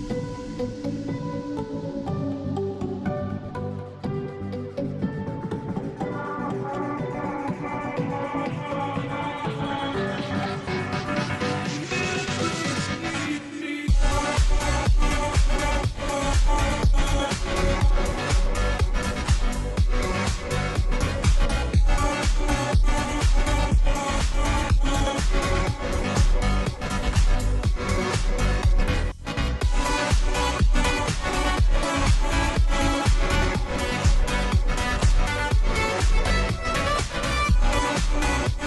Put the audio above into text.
(no speech)